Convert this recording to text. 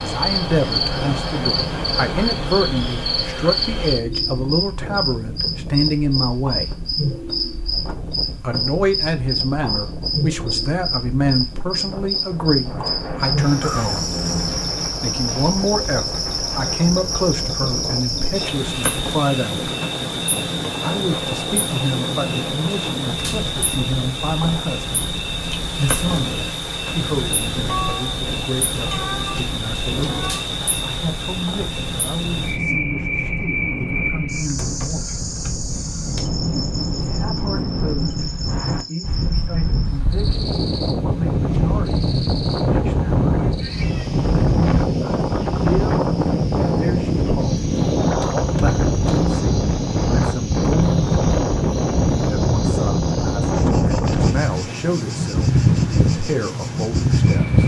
As I endeavored to unlock the door, I inadvertently struck the edge of a little tabaret standing in my way. Annoyed at his manner, which was that of a man personally aggrieved, I turned to Ellen. Making one more effort, I came up close to her and impetuously cried out, "I wish to speak to him about the commission entrusted to him by my husband." "Miss Saunders," he hurriedly interposed with a great effort to speak naturally, "I have told Nick that I will see Mr. Steele if he comes in this morning." The half-hearted vote had easily stifled conviction of what the majority of the conviction had and there she paused, walked back to the seat, where some golden at one side of the passage now showed itself in a pair of folding steps.